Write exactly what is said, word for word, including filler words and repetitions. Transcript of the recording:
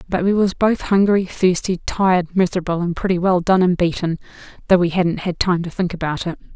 But we was both hungry, thirsty, tired, miserable, and pretty well done and beaten, though we hadn't had time to think about it.